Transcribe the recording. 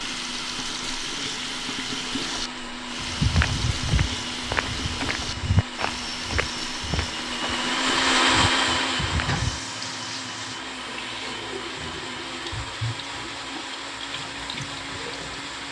(no speech)